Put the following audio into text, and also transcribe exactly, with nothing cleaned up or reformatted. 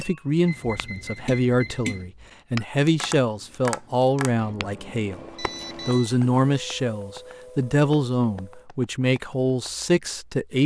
Reinforcements of heavy artillery and heavy shells fell all round like hail. Those enormous shells, the devil's own, which make holes six to eight